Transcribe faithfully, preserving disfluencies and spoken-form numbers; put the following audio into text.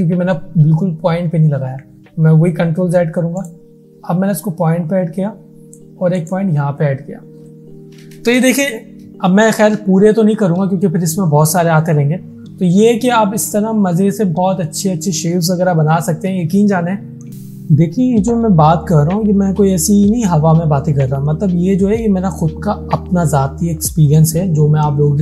क्योंकि मैंने बिल्कुल पॉइंट पे नहीं लगाया, मैं वही कंट्रोल Z ऐड करूँगा। अब मैंने इसको पॉइंट पे ऐड किया और एक पॉइंट यहाँ पे ऐड किया। तो ये देखिए, अब मैं खैर पूरे तो नहीं करूँगा क्योंकि फिर इसमें बहुत सारे आते रहेंगे। तो ये कि आप इस तरह मज़े से बहुत अच्छे अच्छे शेप्स वगैरह बना सकते हैं, यकीन जाने। देखिए, ये जो मैं बात कर रहा हूँ कि मैं कोई ऐसी नहीं हवा में बातें कर रहा, मतलब ये जो है ये मेरा खुद का अपना ज़ाती एक्सपीरियंस है जो मैं आप लोगों